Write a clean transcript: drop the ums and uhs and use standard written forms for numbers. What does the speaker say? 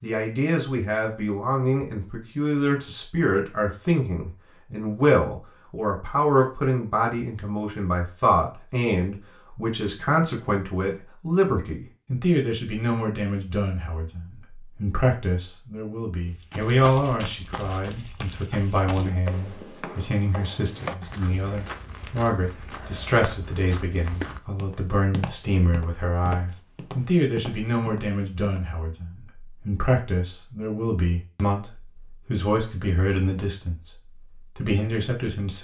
The ideas we have belonging and peculiar to spirit are thinking and will, or a power of putting body into motion by thought, and, which is consequent to it, liberty. In theory, there should be no more damage done in Howard's End. In practice, there will be. Here we all are, she cried, and took him by one hand, retaining her sisters in the other. Margaret, distressed at the day's beginning, followed the burning steamer with her eyes. In theory, there should be no more damage done in Howard's End. In practice, there will be. Mott, whose voice could be heard in the distance, to be intercepted himself.